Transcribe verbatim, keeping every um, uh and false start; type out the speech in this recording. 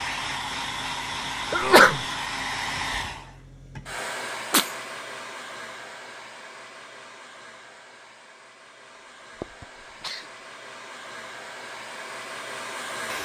(no speech)